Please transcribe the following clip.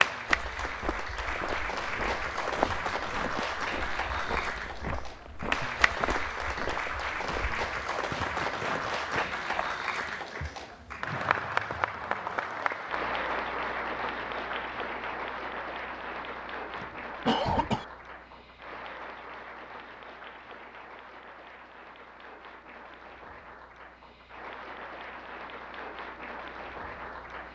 (no speech)